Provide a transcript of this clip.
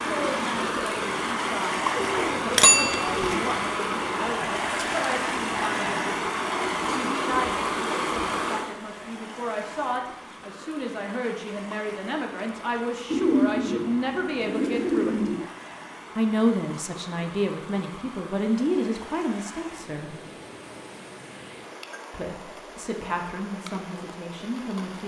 As soon as I heard she had married an emigrant, I was sure I should never be able to get through it. I know there is such an idea with many people, but indeed it is quite a mistake, sir. Cliff, said Catherine with some hesitation, from the